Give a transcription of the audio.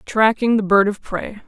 Tracking the bird of prey.